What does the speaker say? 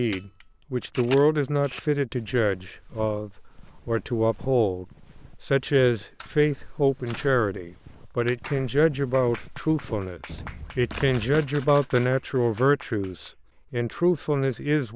deed, which the world is not fitted to judge of or to uphold, such as faith, hope, and charity, but it can judge about truthfulness. It can judge about the natural virtues, and truthfulness is